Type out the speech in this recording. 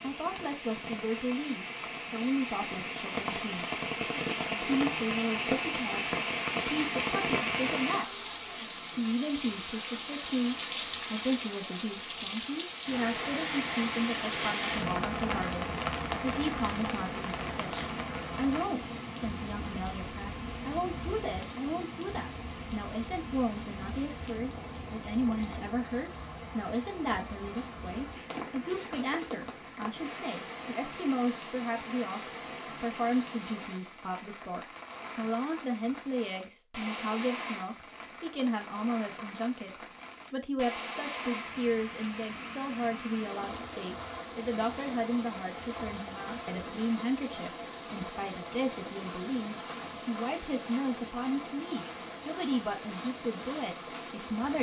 My thoughtless was figure police, the only thoughtless children twins. Twins they were pussycat, twins the puppy was a rat. The even twins the sister twins. I think he was a weak, strong twins who had fitted his teeth in the fish pond of the monarch he guarded, but he promised not to eat the fish. I won't, says young Amelia Pratt. I won't do this, I won't do that. Now isn't won't the naughtiest word that anyone has ever heard? Now isn't that the rudest way? A goose could answer, I should say. The Eskimos, perhaps the Auk, performs the duties of the stork. So long as the hens lay eggs and the cow gives milk, he can have omelets and junket. But he wept such big tears and begged so hard to be allowed to stay that the doctor hadn't the heart to turn him out with a clean handkerchief. In spite of this, if you'll believe, he wiped his nose upon his sleeve. Nobody but a goose could do it. His mother